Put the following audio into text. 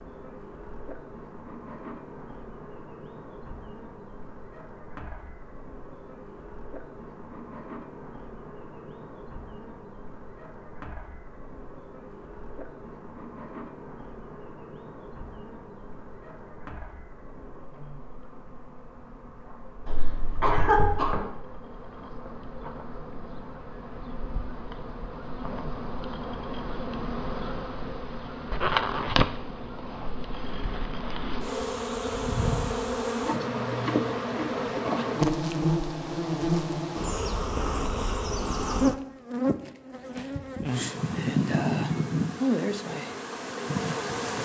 And, oh, there's my